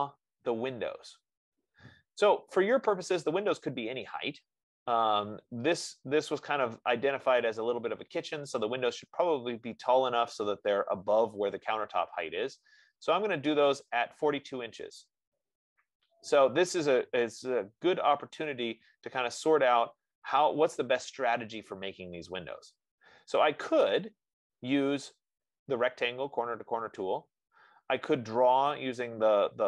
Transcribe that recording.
the windows. So for your purposes, the windows could be any height. This was kind of identified as a little bit of a kitchen, so the windows should probably be tall enough so that they're above where the countertop height is. So I'm going to do those at 42 inches. So this is a good opportunity to kind of sort out what's the best strategy for making these windows. So I could use the rectangle corner to corner tool. I could draw using the